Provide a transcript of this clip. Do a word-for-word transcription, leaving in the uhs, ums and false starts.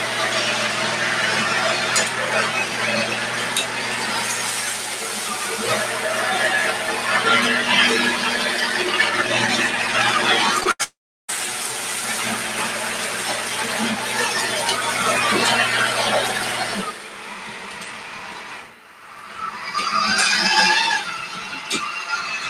(no speech)